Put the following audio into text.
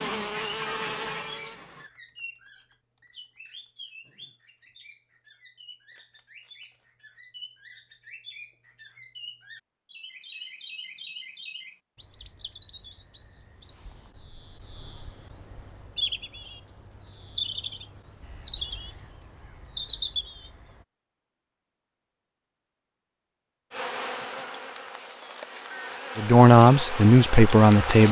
The doorknobs, the newspaper on the table.